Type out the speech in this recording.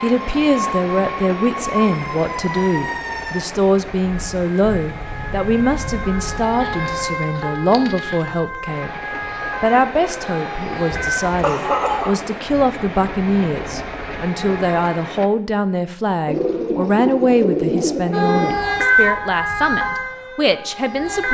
It appears they were at their wits' end what to do, the stores being so low that we must have been starved into surrender long before help came. But our best hope, it was decided, was to kill off the buccaneers until they either hauled down their flag or ran away with the Hispaniola, spirit last summoned, which had been supposed